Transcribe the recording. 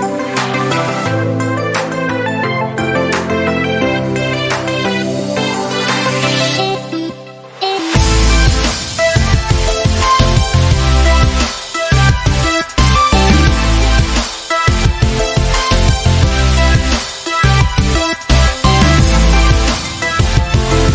(no speech)